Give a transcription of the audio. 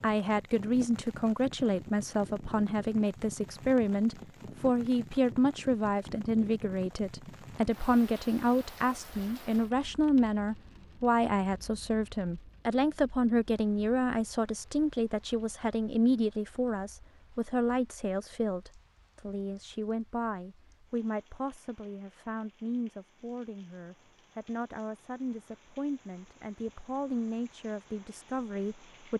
I had good reason to congratulate myself upon having made this experiment, for he appeared much revived and invigorated, and upon getting out asked me, in a rational manner, why I had so served him. At length, upon her getting nearer, I saw distinctly that she was heading immediately for us, with her light sails filled. As she went by, we might possibly have found means of boarding her, had not our sudden disappointment and the appalling nature of the discovery, which